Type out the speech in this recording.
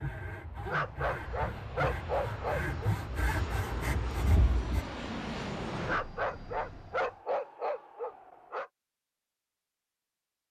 (no speech)